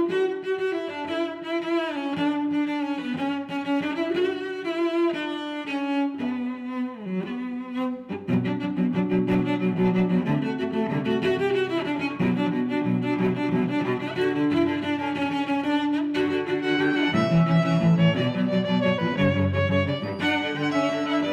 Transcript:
(no speech)